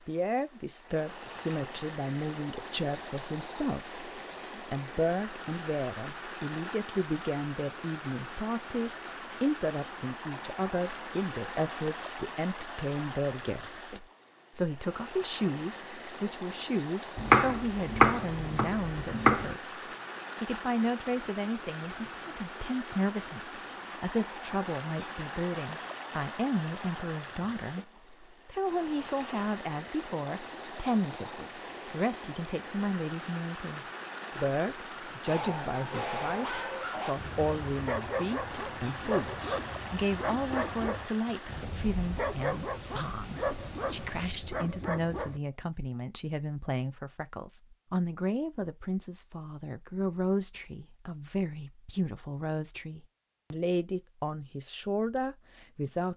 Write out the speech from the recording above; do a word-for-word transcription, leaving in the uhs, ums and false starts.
Pierre disturbed symmetry by moving a chair for himself, and Berg and Vera immediately began their evening party, interrupting each other in their efforts to entertain their guest. So he took off his shoes, which were shoes, though he had trodden them down into slippers. He could find no trace of anything, and he felt a tense nervousness, as if trouble might be brooding. "I am the Emperor's daughter. Tell him he shall have, as before, ten kisses. The rest he can take from my ladies in waiting." Berg, judging by his wife, thought all women weak and foolish, and gave all life words to light, freedom, and song. She crashed into the notes of the accompaniment she had been playing for Freckles. On the grave of the prince's father grew a rose tree, a very beautiful rose tree. Laid it on his shoulder without